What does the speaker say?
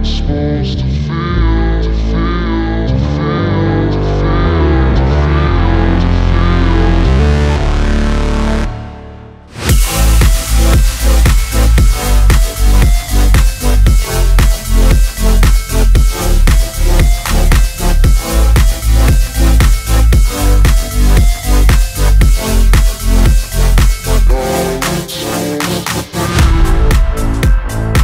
supposed to